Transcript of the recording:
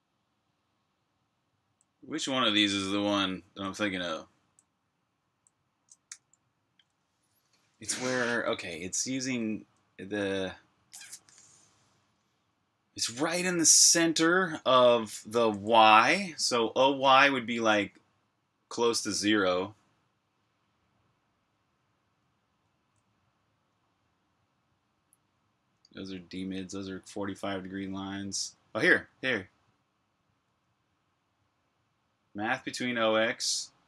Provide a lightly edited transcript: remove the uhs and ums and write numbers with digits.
Which one of these is the one that I'm thinking of? It's where, okay, it's using the... It's right in the center of the y. So a y would be like close to 0. Those are D-mids. Those are 45-degree lines. Oh, here. Math between OX